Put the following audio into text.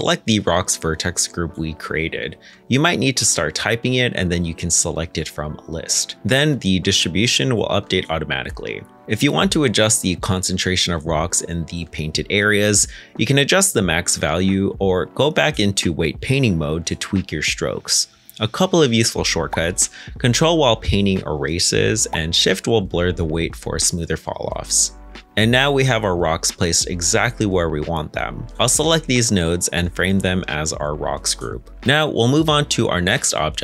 select the Rocks vertex group we created. You might need to start typing it and then you can select it from list. Then the distribution will update automatically. If you want to adjust the concentration of rocks in the painted areas, you can adjust the max value or go back into weight painting mode to tweak your strokes. A couple of useful shortcuts: Control while painting erases, and Shift will blur the weight for smoother fall-offs. And now we have our rocks placed exactly where we want them. I'll select these nodes and frame them as our rocks group. Now we'll move on to our next object,